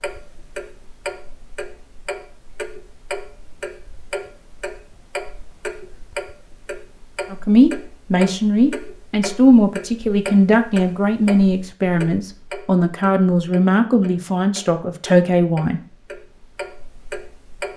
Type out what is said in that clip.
Alchemy, masonry, and still more particularly conducting a great many experiments on the Cardinal's remarkably fine stock of Tokay wine.